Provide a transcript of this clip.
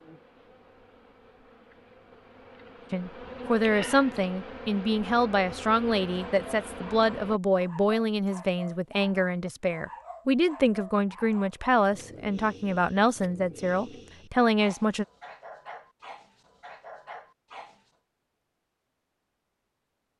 For there is something in being held by a strong lady that sets the blood of a boy boiling in his veins with anger and despair. "We did think of going to Greenwich Palace and talking about Nelson," said Cyril, telling as much as